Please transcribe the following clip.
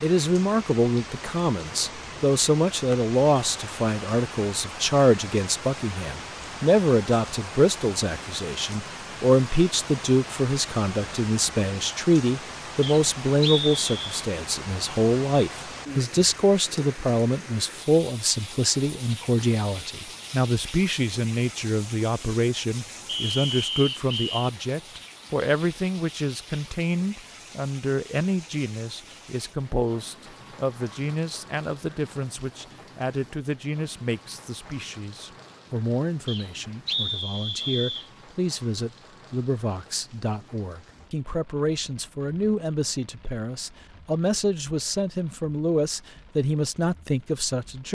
It is remarkable that the Commons, though so much at a loss to find articles of charge against Buckingham, never adopted Bristol's accusation or impeached the Duke for his conduct in the Spanish treaty, the most blamable circumstance in his whole life. His discourse to the Parliament was full of simplicity and cordiality. Now the species and nature of the operation is understood from the object, for everything which is contained under any genus is composed of the genus and of the difference which added to the genus makes the species. For more information or to volunteer, please visit LibriVox.org. In preparations for a new embassy to Paris, a message was sent him from Louis that he must not think of such a journey.